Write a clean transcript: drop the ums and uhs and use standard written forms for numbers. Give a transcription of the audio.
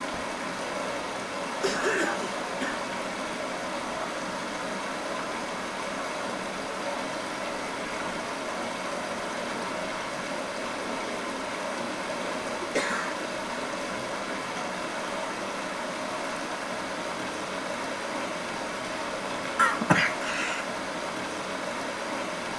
(no speech)